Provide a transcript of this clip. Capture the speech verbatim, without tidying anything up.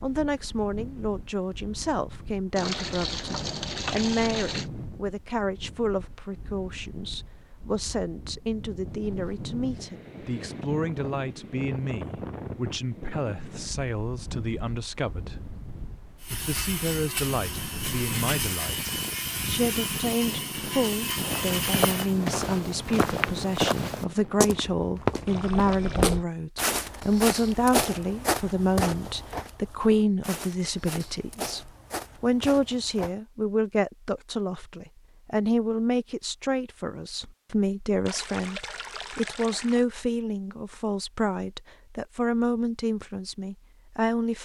On the next morning Lord George himself came down to Brotherton, and Mary, with a carriage full of precautions, was sent into the deanery to meet him. The exploring delight be in me, which impelleth sails to the undiscovered. If the seafarer's delight be in my delight. She had obtained full, though by no means undisputed possession of the great hall in the Marylebone Road, and was undoubtedly, for the moment, the queen of the disabilities. When George is here, we will get Doctor Loftly, and he will make it straight for us. For me, dearest friend, it was no feeling of false pride that for a moment influenced me. I only